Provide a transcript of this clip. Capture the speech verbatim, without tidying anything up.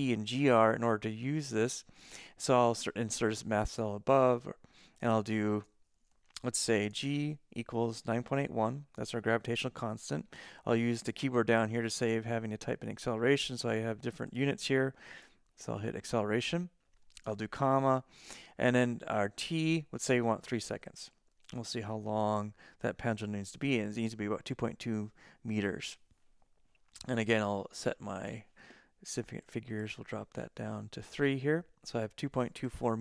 and G R in order to use this. So I'll start, insert this math cell above, and I'll do, let's say G equals nine point eight one. That's our gravitational constant. I'll use the keyboard down here to save having to type in acceleration, so I have different units here. So I'll hit acceleration. I'll do comma, and then our T, let's say we want three seconds. We'll see how long that pendulum needs to be, and it needs to be about two point two meters. And again, I'll set my significant figures. We'll drop that down to three here. So I have two point two four